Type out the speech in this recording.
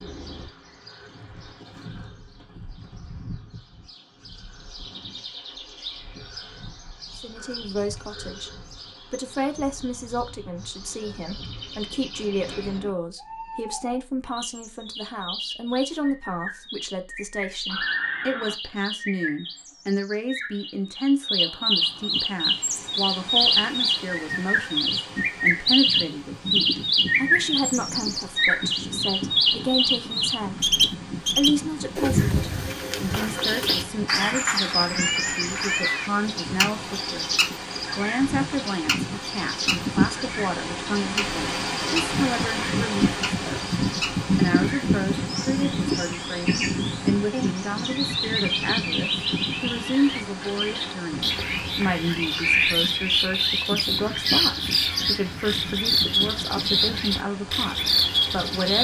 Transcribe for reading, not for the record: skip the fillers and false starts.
Vicinity of Rose Cottage, but afraid lest Mrs. Octagon should see him and keep Juliet within doors, he abstained from passing in front of the house and waited on the path which led to the station. It was past noon, and the rays beat intensely upon the steep path, while the whole atmosphere was motionless and penetrated with heat. "I wish you had not come, Cuthbert," she said, again taking his hand. "At least not at present." These thirsts were soon added to the bodily fatigue with which Hans was now afflicted. Glance after glance he cast on the flask of water which hung at his bed. This, however, relieved his thirst. An hour's repose recruited his hardy frame, and with the indomitable spirit of avarice, he resumed his laborious journey. It might indeed be supposed to refer to the course of Gluck's thoughts, which had first produced the dwarf's observations out of the pot, but whatever